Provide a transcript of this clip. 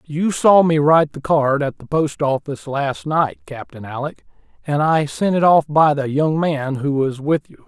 You saw me write the card at the post office last night, Captain Alec, and I sent it off by the young man who was with you.